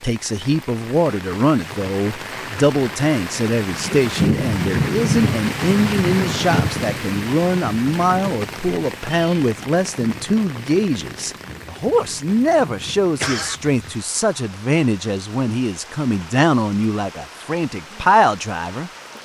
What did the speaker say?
Takes a heap of water to run it though, double tanks at every station, and there isn't an engine in the shops that can run a mile or pull a pound with less than 2 gauges. A horse never shows his strength to such advantage as when he is coming down on you like a frantic pile driver.